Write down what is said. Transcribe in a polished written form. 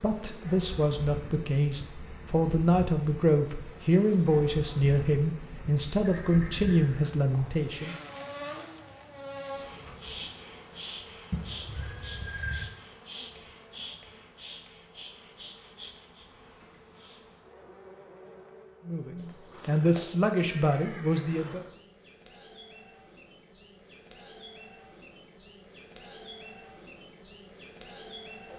But this was not the case, for the Knight of the Grove, hearing voices near him, instead of continuing his lamentation, moving, and this sluggish body was the abode.